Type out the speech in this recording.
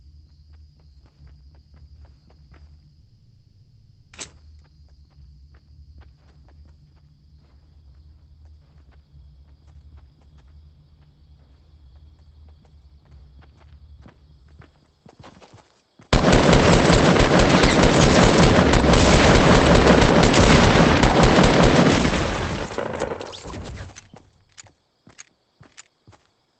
(no speech)